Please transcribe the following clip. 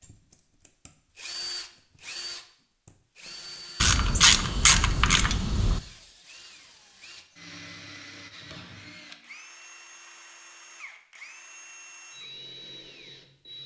(no speech)